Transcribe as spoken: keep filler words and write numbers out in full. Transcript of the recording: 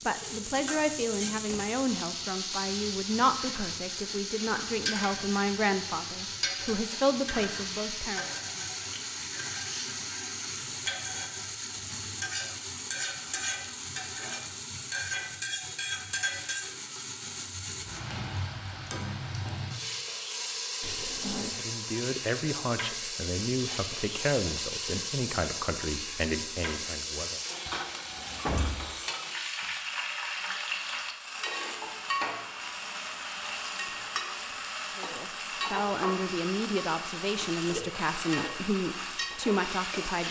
But the pleasure I feel in having my own health drunk by you would not be perfect if we did not drink the health of my grandfather, who has filled the place of both parents. Endured every hardship, and they knew how to take care of themselves in any kind of country and in any kind of weather. Fell under the immediate observation of Mister Casson, who, too much occupied